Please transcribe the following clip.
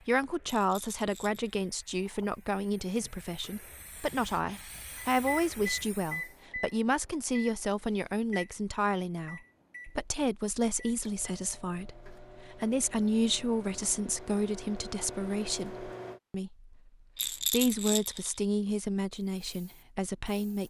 Your Uncle Charles has had a grudge against you for not going into his profession, but not I. I have always wished you well, but you must consider yourself on your own legs entirely now." But Ted was less easily satisfied, and this unusual reticence goaded him to desperation. These words were stinging his imagination, as a pain makes